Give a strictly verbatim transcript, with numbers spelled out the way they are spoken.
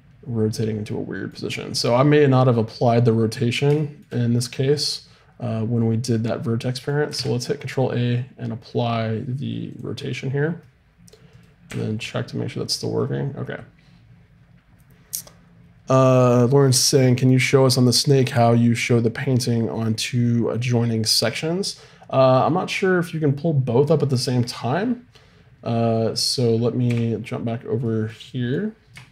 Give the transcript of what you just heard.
rotating into a weird position. So I may not have applied the rotation in this case uh, when we did that vertex parent. So let's hit Control A and apply the rotation here. And then check to make sure that's still working. Okay. Uh, Lauren's saying, can you show us on the snake how you show the painting on two adjoining sections? Uh, I'm not sure if you can pull both up at the same time. Uh, so let me jump back over here.